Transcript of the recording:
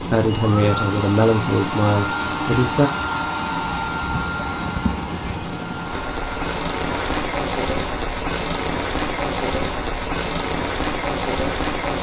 added Henrietta with a melancholy smile. "It is such